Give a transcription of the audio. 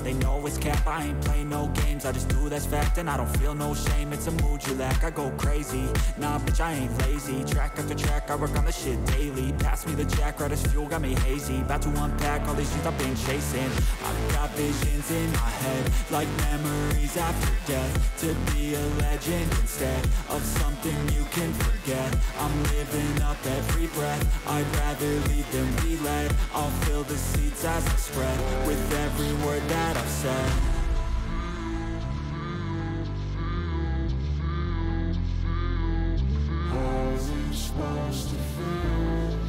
They know it's cap, I ain't play no games. I just do that's fact and I don't feel no shame. It's a mood you lack, I go crazy. Nah bitch, I ain't lazy. Track after track, I work on this shit daily. Pass me the jack, right as fuel, got me hazy. About to unpack all these things I've been chasing. I've got visions in my head, like memories after death. To be a legend instead of something you can forget. I'm living up every breath, I'd rather lead than be led. I'll fill the seats as I spread, with every word that I've said. How's it supposed to feel?